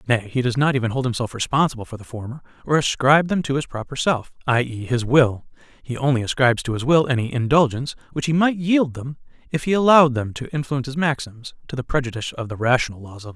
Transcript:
Nay, he does not even hold himself responsible for the former, or ascribe them to his proper self, i.e. his will. He only ascribes to his will any indulgence which he might yield them if he allowed them to influence his maxims to the prejudice of the rational laws of